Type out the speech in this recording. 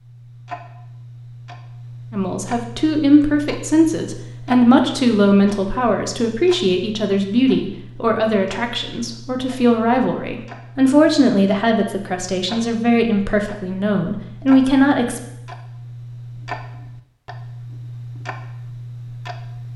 Animals have two imperfect senses and much too low mental powers to appreciate each other's beauty or other attractions, or to feel rivalry. Unfortunately, the habits of crustaceans are very imperfectly known, and we cannot